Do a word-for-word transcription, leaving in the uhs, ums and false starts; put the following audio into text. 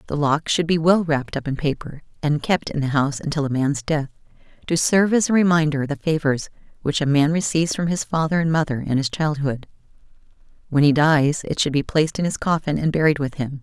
The lock should be well wrapped up in paper and kept in the house until a man's death, to serve as a reminder of the favors which a man receives from his father and mother in his childhood. When he dies, it should be placed in his coffin and buried with him.